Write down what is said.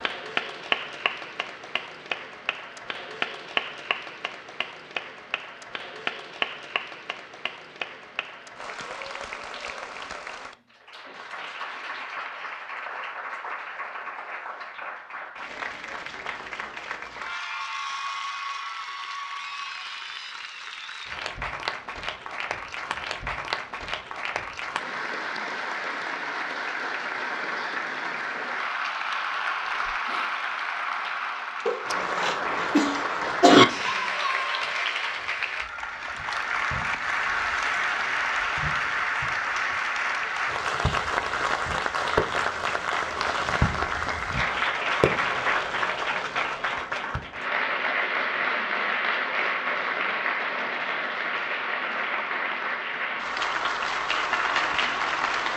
(no speech)